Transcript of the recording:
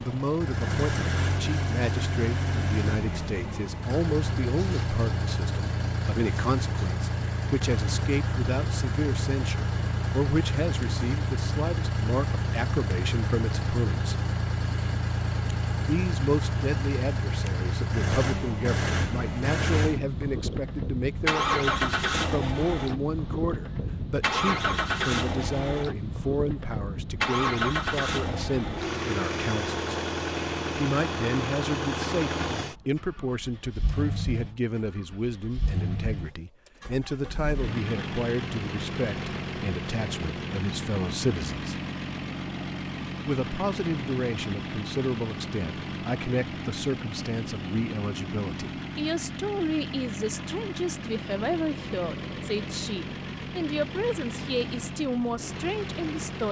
The mode of appointment of the Chief Magistrate of the United States is almost the only pardon system of any consequence which has escaped without severe censure, or which has received the slightest mark of approbation from its opponents. These most deadly adversaries of Republican government might naturally have been expected to make their approaches from more than one quarter, but chiefly from the desire in foreign powers to gain an improper ascendant in our councils. He might then hazard with safety, in proportion to the proofs he had given of his wisdom and integrity, and to the title he had acquired to the respect and attachment of his fellow citizens. With a positive duration of considerable extent, I connect the circumstance of re-eligibility. Your story is the strangest we have ever heard, said she, and your presence here is still more strange and astonishing.